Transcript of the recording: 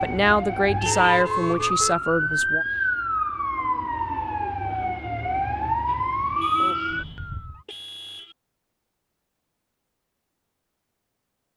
But now the great desire from which he suffered was won.